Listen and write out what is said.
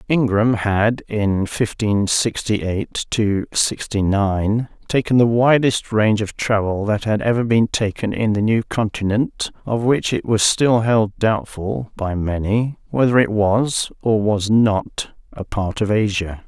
Ingram had, in 1568 to 69, taken the widest range of travel that had ever been taken in the new continent, of which it was still held doubtful by many whether it was or was not a part of Asia.